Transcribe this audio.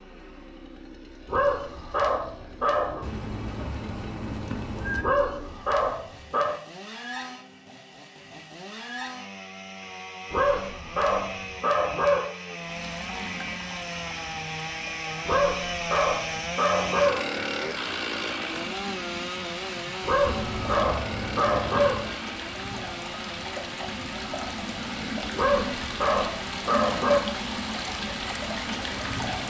(no speech)